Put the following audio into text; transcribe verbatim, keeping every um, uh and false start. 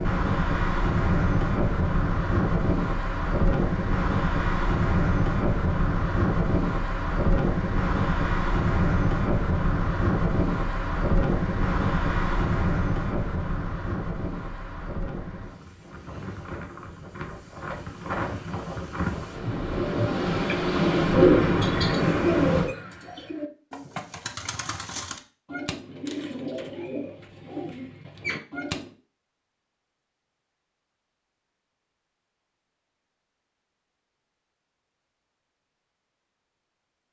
(no speech)